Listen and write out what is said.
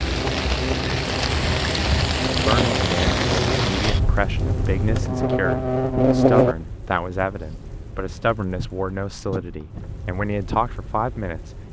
Vernal commanded an immediate impression of bigness and security. Stubborn, that was evident, but his stubbornness wore no stolidity, and when he had talked for 5 minutes,